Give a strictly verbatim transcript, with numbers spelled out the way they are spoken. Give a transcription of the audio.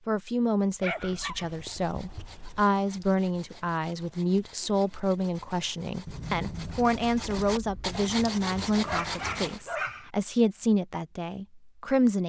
For a few moments they faced each other so, eyes burning into eyes with mute soul probing and questioning. Then, for an answer rose up the vision of Magdalen Crockett's face, as he had seen it that day, crimsoning